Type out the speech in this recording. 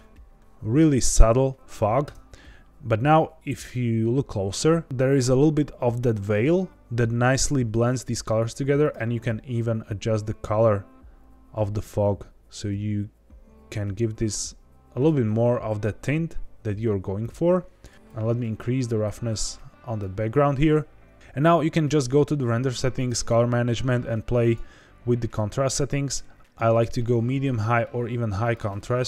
really subtle fog. But now if you look closer, there is a little bit of that veil that nicely blends these colors together, and you can even adjust the color of the fog, so you can give this a little bit more of the tint that you're going for. And let me increase the roughness on the background here. And now you can just go to the render settings, color management, and play with the contrast settings. I like to go medium, high, or even high contrast